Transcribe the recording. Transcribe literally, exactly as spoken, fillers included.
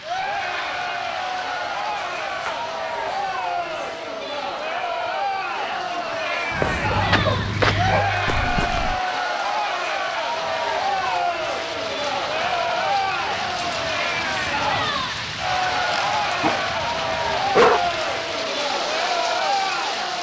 (no speech)